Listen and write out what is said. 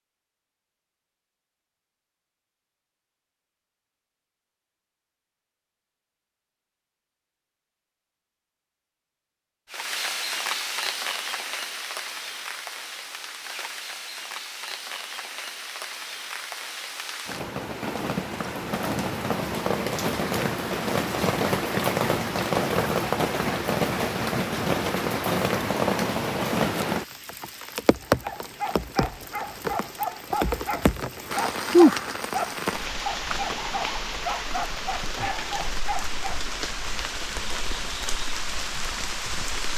(no speech)